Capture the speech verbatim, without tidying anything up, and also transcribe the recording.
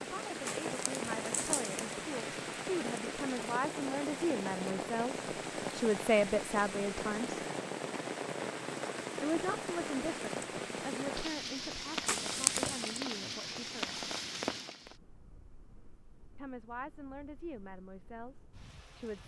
If I had been able to read my Victoria in school, she would have become as wise and learned as you, mademoiselle, she would say a bit sadly at times. It was not so much indifference as an apparent incapacity to comprehend the meaning of what she heard. Become as wise and learned as you, mademoiselle, she would